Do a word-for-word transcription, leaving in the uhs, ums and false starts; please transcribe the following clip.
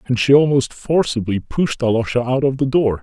and she almost forcibly pushed Alosha out of the door.